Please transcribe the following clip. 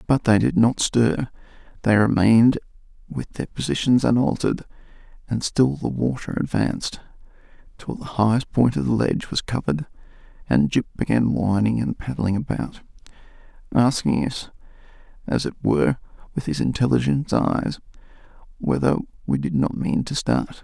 But they did not stir. They remained with their positions unaltered, and still the water advanced, till the highest point of the ledge was covered, and Jip began whining and paddling about, asking us, as it were, with his intelligent eyes, whether we did not mean to start.